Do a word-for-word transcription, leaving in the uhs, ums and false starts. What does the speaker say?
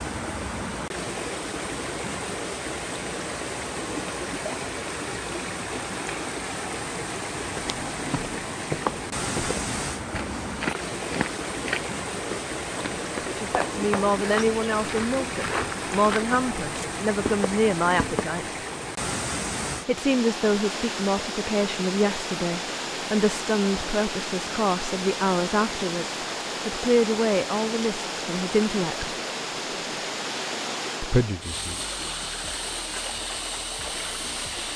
Me more than anyone else in Milton, more than Hampton, never comes near my appetite. It seemed as though his peak mortification of yesterday, and the stunned purposeless course of the hours afterwards, had cleared away all the mists from his intellect. Prejudices.